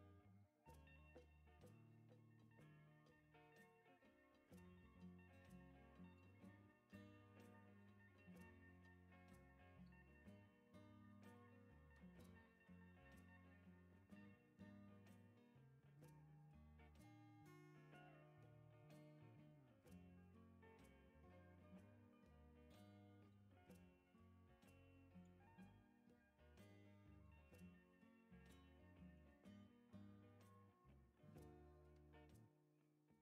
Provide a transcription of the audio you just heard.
(no speech)